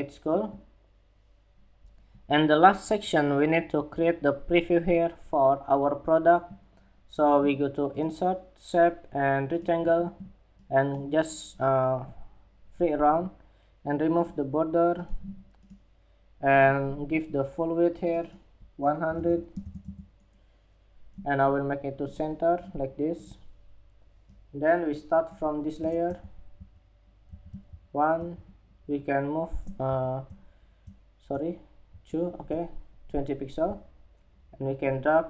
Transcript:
Let's go. And the last section, we need to create the preview here for our product. So we go to insert, shape and rectangle, and just free around and remove the border and give the full width here 100, and I will make it to center like this. Then we start from this layer 1, we can move 2, okay, 20 pixel, and we can drag